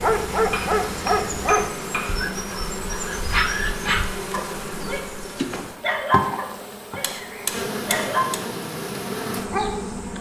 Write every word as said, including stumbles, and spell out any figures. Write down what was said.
(no speech)